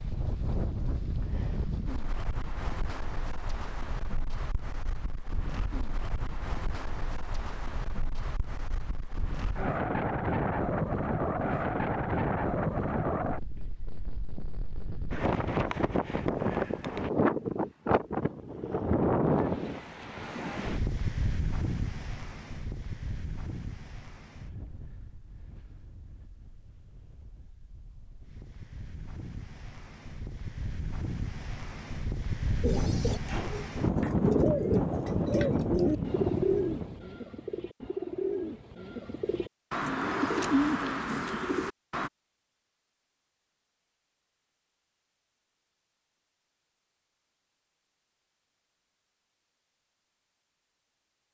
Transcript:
(no speech)